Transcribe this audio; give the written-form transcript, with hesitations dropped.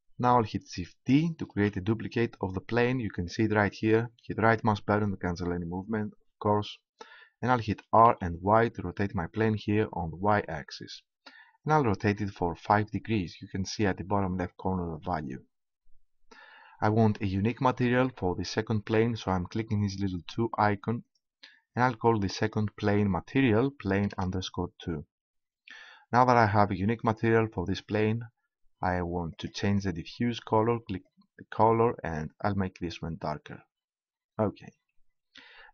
Now I'll hit Shift D to create a duplicate of the plane. You can see it right here. Hit right mouse button to cancel any movement, of course. And I'll hit R and Y to rotate my plane here on the Y axis. And I'll rotate it for 5 degrees. You can see at the bottom left corner the value. I want a unique material for the second plane, so I'm clicking this little 2 icon. And I'll call the second plane material plane_2. Now that I have a unique material for this plane, I want to change the diffuse color. Click the color and I'll make this one darker. Okay.